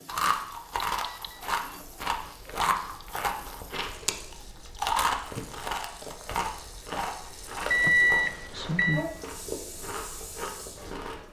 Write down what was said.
(no speech)